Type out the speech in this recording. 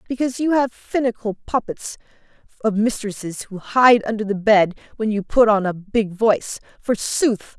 because you have finical puppets of mistresses who hide under the bed when you put on a big voice. Forsooth,